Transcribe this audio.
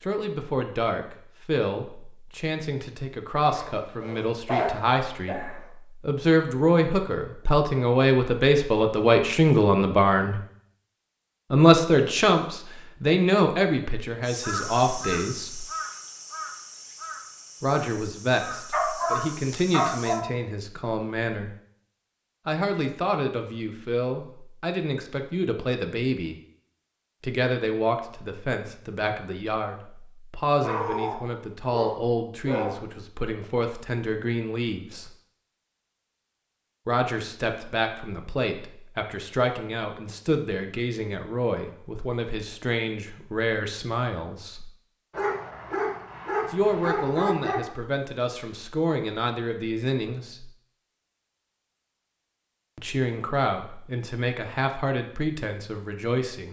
Shortly before dark, Phil, chancing to take a cross cut from Middle Street to High Street, observed Roy Hooker pelting away with a baseball at the white shingle on the barn. Unless they're chumps, they know every pitcher has his off days. Roger was vexed, but he continued to maintain his calm manner. "I hardly thought it of you, Phil. I didn't expect you to play the baby." Together they walked to the fence at the back of the yard, pausing beneath one of the tall old trees which was putting forth tender green leaves. Roger stepped back from the plate, after striking out, and stood there gazing at Roy with one of his strange, rare smiles. "It's your work alone that has prevented us from scoring in either of these innings." Cheering crowd, and to make a half-hearted pretense of rejoicing,